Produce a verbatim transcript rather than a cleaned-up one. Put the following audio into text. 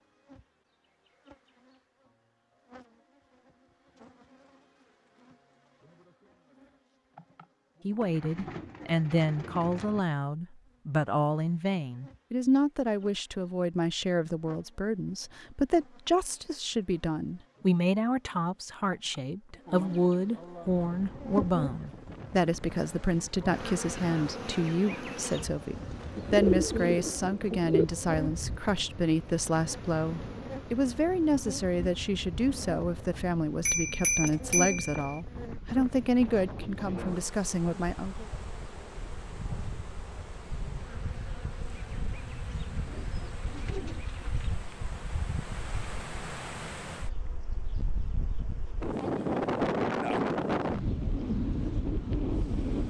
He waited, and then called aloud, but all in vain. It is not that I wish to avoid my share of the world's burdens, but that justice should be done. We made our tops heart-shaped, of wood, horn, or bone. That is because the prince did not kiss his hand to you, said Sophie. Then Miss Grey sunk again into silence, crushed beneath this last blow. It was very necessary that she should do so if the family was to be kept on its legs at all. I don't think any good can come from discussing with my uncle.